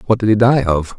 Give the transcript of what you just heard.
What did he die of?